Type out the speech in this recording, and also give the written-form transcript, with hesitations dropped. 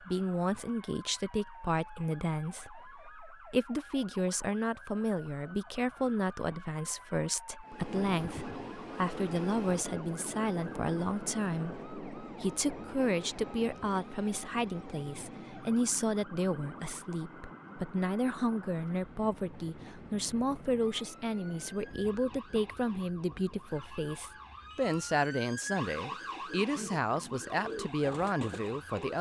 being once engaged to take part in the dance. If the figures are not familiar, be careful not to advance first. At length, after the lovers had been silent for a long time, he took courage to peer out from his hiding place, and he saw that they were asleep. But neither hunger, nor poverty, nor small ferocious enemies were able to take from him the beautiful face. Then Saturday and Sunday, Edith's house was apt to be a rendezvous for the